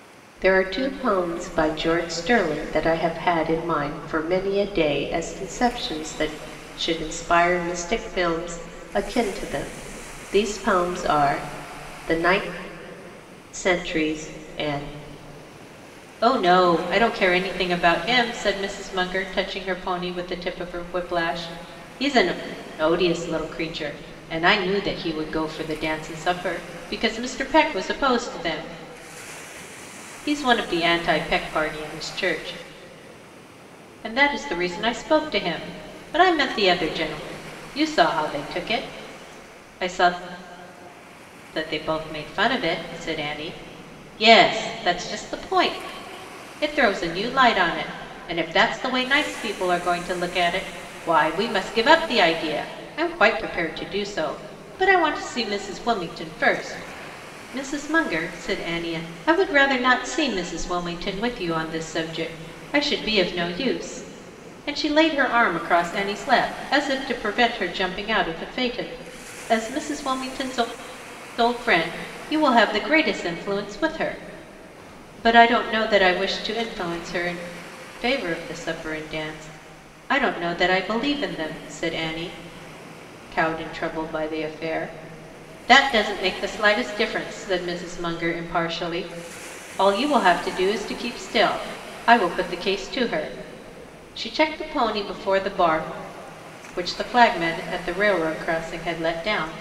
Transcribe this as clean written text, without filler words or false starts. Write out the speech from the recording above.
There are 2 poems by George Sterling that I have had in mind for many a day as conceptions that should inspire mystic films akin to them. These poems are The Night Sentries and "Oh no, I don't care anything about him," said Mrs. Munger, touching her pony with the tip of her whiplash. "He's an odious little creature, and I knew that he would go for the dance and supper, because Mr. Peck was opposed to them. He's one of the anti-Peck party in his church, and that is the reason I spoke to him. But I meant the other gentlemen. You saw how they took it." "I saw that they both made fun of it," said Annie. "Yes, that's just the point. It throws a new light on it, and if that's the way nice people are going to look at it, why, we must give up the idea. I'm quite prepared to do so, but I want to see Mrs. Wilmington first." "Mrs. Munger," said Annie, "I would rather not see Mrs. Wilmington with you on this subject. I should be of no use." And she laid her arm across Annie's lap, as if to prevent her jumping out of the phaeton. "As Mrs. Wilmington's old friend, you will have the greatest influence with her." "But I don't know that I wish to influence her in favor of the supper and dance. I don't know that I believe in them," said Annie, cowed and troubled by the affair. "That doesn't make the slightest difference," said Mrs. Munger impartially. "All you will have to do is to keep still. I will put the case to her." She checked the pony before the bar which the flagman at the railroad crossing had let down,